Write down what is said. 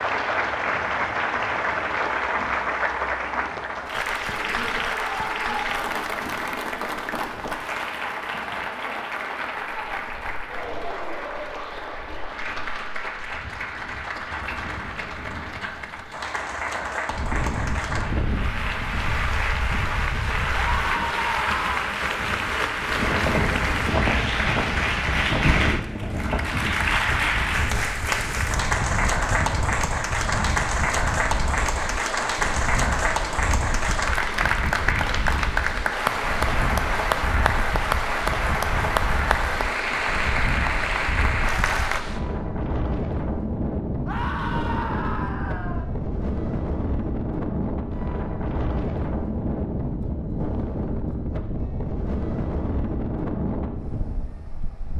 (no speech)